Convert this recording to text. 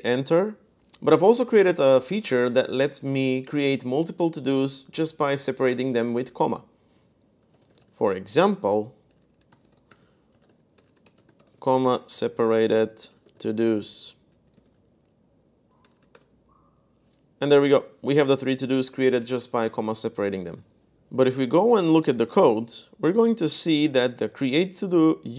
enter. But I've also created a feature that lets me create multiple to-dos just by separating them with comma. For example, comma separated to-dos. And there we go. We have the 3 to-dos created just by comma separating them. But if we go and look at the code, we're going to see that the create to-do